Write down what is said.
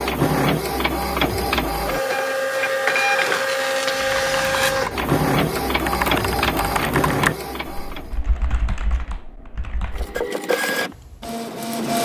(no speech)